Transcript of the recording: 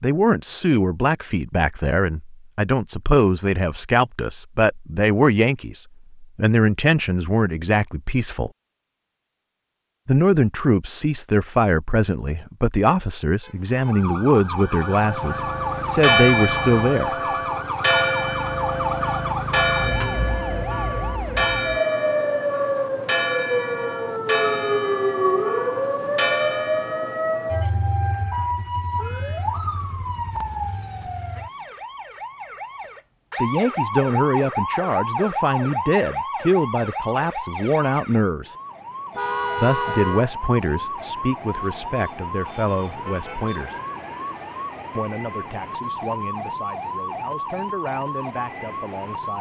They weren't Sioux or Blackfeet back there, and I don't suppose they'd have scalped us, but they were Yankees, and their intentions weren't exactly peaceful. The Northern troops ceased their fire presently, but the officers, examining the woods with their glasses, said they were still there. If the Yankees don't hurry up and charge, they'll find me dead, killed by the collapse of worn-out nerves. Thus did West Pointers speak with respect of their fellow West Pointers. When another taxi swung in beside the roadhouse, turned around and backed up alongside